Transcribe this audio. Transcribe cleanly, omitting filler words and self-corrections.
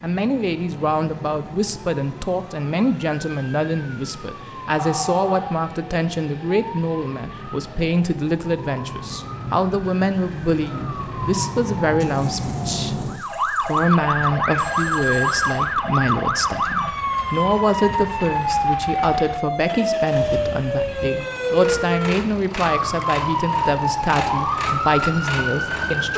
and many ladies round about whispered and talked, and many gentlemen nodded and whispered, as they saw what marked attention the great nobleman was paying to the little adventuress. How the women will bully you! This was a very loud speech for a man of few words like my Lord Stanley. Nor was it the first which he uttered for Becky's benefit on that day. Lord Steyne made no reply except by beating the devil's tattoo and biting his nails against